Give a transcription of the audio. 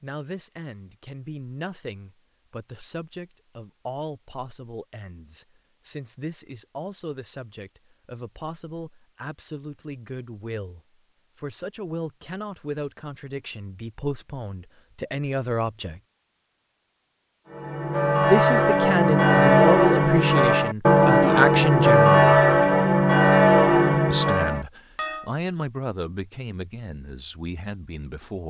Now this end can be nothing but the subject of all possible ends, since this is also the subject of a possible absolutely good will. For such a will cannot without contradiction be postponed to any other object. This is the canon of the moral appreciation of the action general. Stand. I and my brother became again as we had been before.